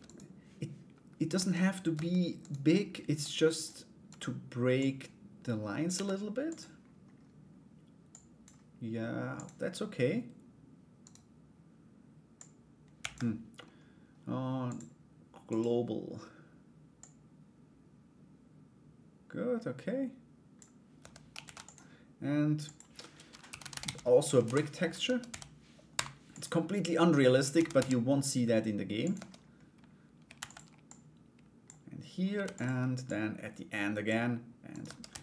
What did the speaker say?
it doesn't have to be big, it's just to break the lines a little bit. Yeah, that's okay. Global. Good, okay. And also a brick texture. It's completely unrealistic, but you won't see that in the game. And here, and then at the end again. And